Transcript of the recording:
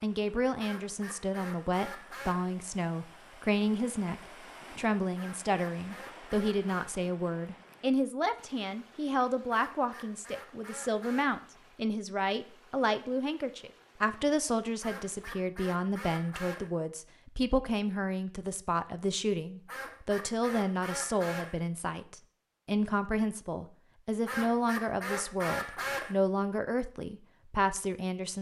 and Gabriel Anderson stood on the wet, thawing snow, craning his neck, trembling and stuttering, though he did not say a word. In his left hand, he held a black walking stick with a silver mount. In his right, a light blue handkerchief. After the soldiers had disappeared beyond the bend toward the woods, people came hurrying to the spot of the shooting, though till then not a soul had been in sight. Incomprehensible, as if no longer of this world, no longer earthly, passed through Anderson's